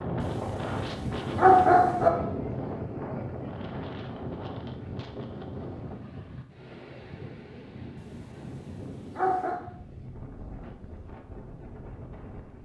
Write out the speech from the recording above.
(no speech)